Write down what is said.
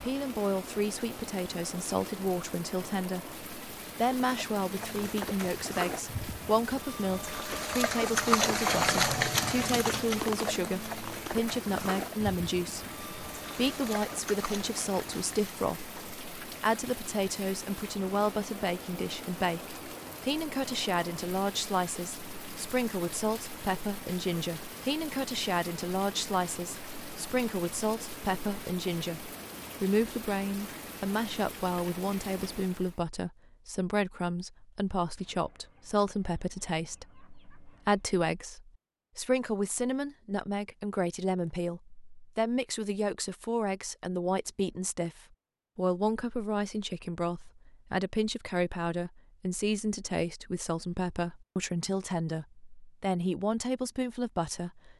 Peel and boil 3 sweet potatoes in salted water until tender. Then mash well with 3 beaten yolks of eggs, 1 cup of milk, 3 tablespoonfuls of butter, 2 tablespoonfuls of sugar, a pinch of nutmeg and lemon juice. Beat the whites with a pinch of salt to a stiff froth. Add to the potatoes and put in a well-buttered baking dish and bake. Clean and cut a shad into large slices. Sprinkle with salt, pepper and ginger. Clean and cut a shad into large slices. Sprinkle with salt, pepper and ginger. Remove the brain and mash up well with 1 tablespoonful of butter, some breadcrumbs and parsley chopped, salt and pepper to taste. Add 2 eggs. Sprinkle with cinnamon, nutmeg and grated lemon peel. Then mix with the yolks of 4 eggs and the whites beaten stiff. Boil 1 cup of rice in chicken broth, add a pinch of curry powder and season to taste with salt and pepper. Water until tender. Then heat 1 tablespoonful of butter